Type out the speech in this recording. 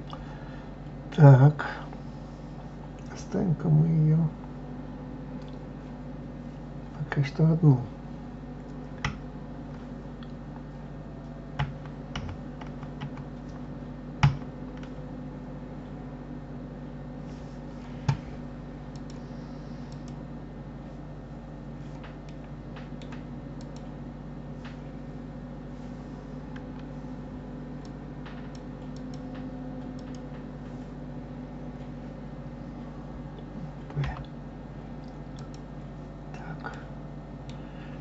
Так. Оставим-ка мы ее пока что одну.